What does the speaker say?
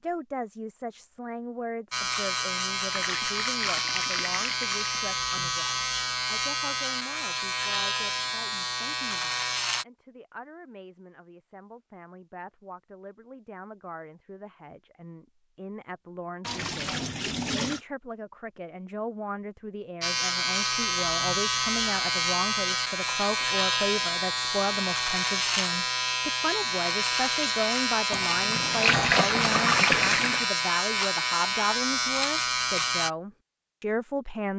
Joe does use such slang words, observed Amy with a reproving look as the long figure stretched on the rug. I guess I'll go now before I get frightened thinking about it. And to the utter amazement of the assembled family, Beth walked deliberately down the garden through the hedge and in at the Lawrence's door. Amy chirped like a cricket, and Joe wandered through the airs at her own sweet will, always coming out at the wrong place for the croak or quaver that spoiled the most pensive tune. The fun it was, especially going by the Lyons place, Pollyarn, and passing through the valley where the hobgoblins were, said Joe. Cheerful pans